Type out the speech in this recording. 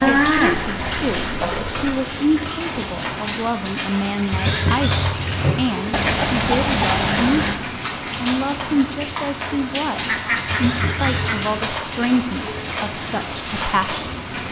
It's pretty cool, but he was incapable of loving a man like Ivan, and he did love Dmitri, and loved him just as he was, in spite of all the strangeness of such a passion.